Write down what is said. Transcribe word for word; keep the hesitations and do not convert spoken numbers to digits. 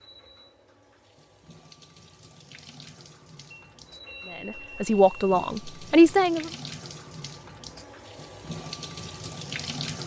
Men, as he walked along, and he sang of